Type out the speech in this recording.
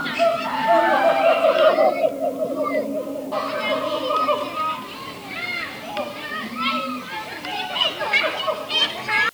(no speech)